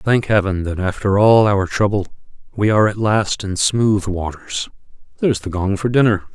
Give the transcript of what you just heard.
Thank heaven that after all our trouble, we are at last in smooth waters. There's the gong for dinner.